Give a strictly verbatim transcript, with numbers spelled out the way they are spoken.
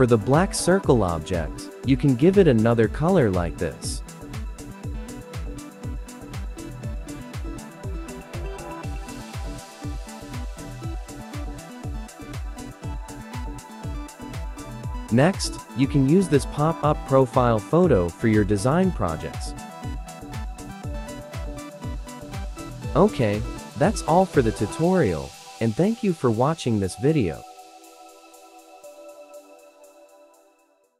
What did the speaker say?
For the black circle object, you can give it another color like this. Next, you can use this pop-up profile photo for your design projects. Okay, that's all for the tutorial, and thank you for watching this video.